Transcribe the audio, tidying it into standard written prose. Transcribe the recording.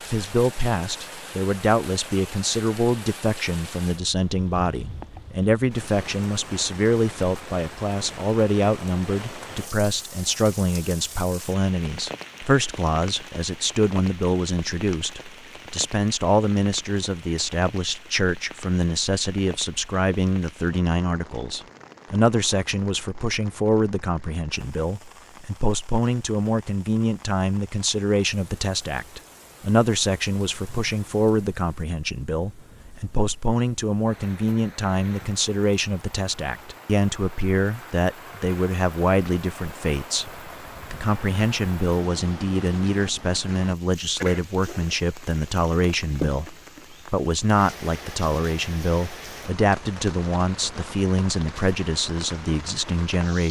If his bill passed, there would doubtless be a considerable defection from the dissenting body, and every defection must be severely felt by a class already outnumbered, depressed, and struggling against powerful enemies. First clause, as it stood when the bill was introduced, dispensed all the ministers of the established church from the necessity of subscribing the 39 Articles. Another section was for pushing forward the Comprehension Bill and postponing to a more convenient time the consideration of the Test Act. Another section was for pushing forward the Comprehension Bill and postponing to a more convenient time the consideration of the Test Act. It began to appear that they would have widely different fates. The Comprehension Bill was indeed a neater specimen of legislative workmanship than the Toleration Bill, but was not, like the Toleration Bill, adapted to the wants, the feelings, and the prejudices of the existing generation.